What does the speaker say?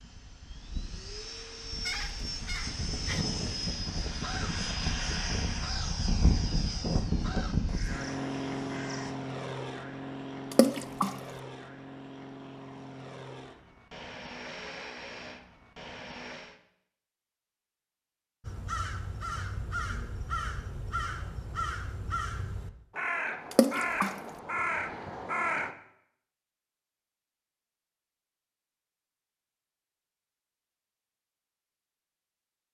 (no speech)